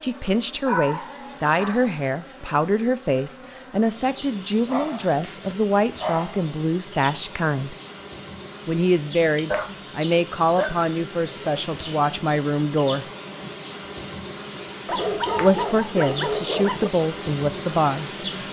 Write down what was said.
She pinched her waist, dyed her hair, powdered her face, and affected juvenile dress of the white frock and blue sash kind. "When he is buried, I may call upon you for a special to watch my room door." It was for him to shoot the bolts and lift the bars.